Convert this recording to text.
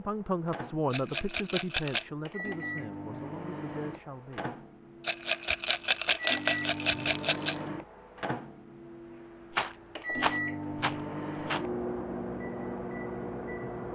Pang Tong hath sworn that the pictures that he paints shall never be the same for so long as the days shall be.